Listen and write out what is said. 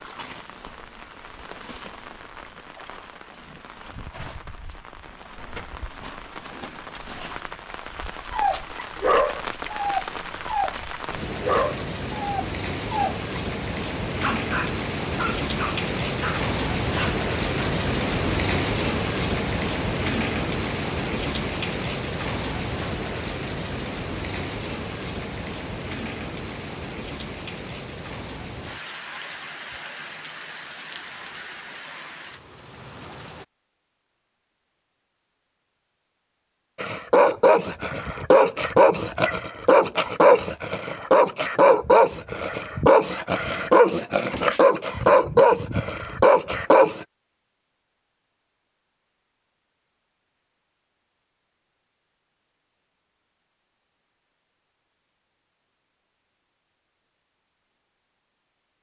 (no speech)